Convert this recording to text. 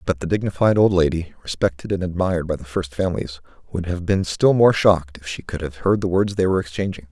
But the dignified old lady, respected and admired by the first families, would have been still more shocked if she could have heard the words they were exchanging.